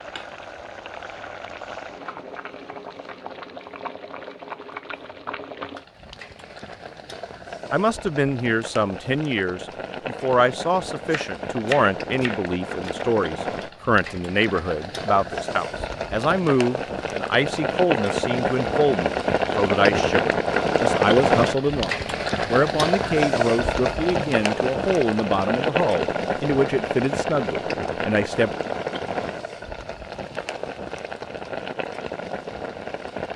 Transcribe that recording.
I must have been here some 10 years before I saw sufficient to warrant any belief in the stories current in the neighborhood about this house. As I moved, an icy coldness seemed to enfold me, so that I shivered. As I was hustled along, whereupon the cage rose swiftly again to a hole in the bottom of the hull, into which it fitted snugly, and I stepped